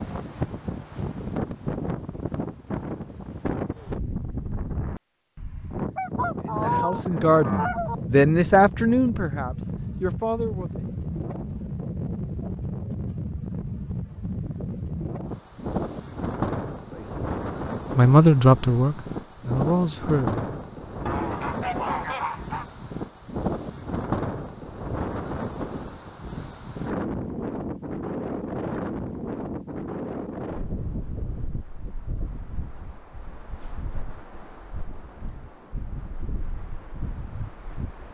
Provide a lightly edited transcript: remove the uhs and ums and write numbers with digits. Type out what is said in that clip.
In the house and garden. Then this afternoon, perhaps, your father will take. My mother dropped her work, and arose hurriedly.